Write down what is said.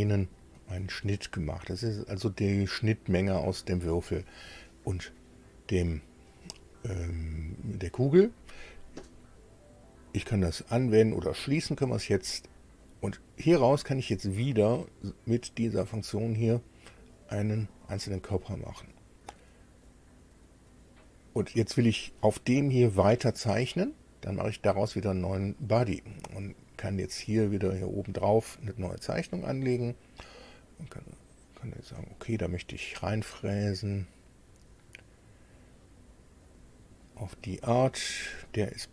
einen Schnitt gemacht. Das ist also die Schnittmenge aus dem Würfel und der Kugel. Ich kann das anwenden oder schließen können wir es jetzt. Und hieraus kann ich jetzt wieder mit dieser Funktion hier einen einzelnen Körper machen. Und jetzt will ich auf dem hier weiter zeichnen. Dann mache ich daraus wieder einen neuen Body und kann jetzt hier wieder hier oben drauf eine neue Zeichnung anlegen. Und kann jetzt sagen, okay, da möchte ich reinfräsen. Auf die Art, der ist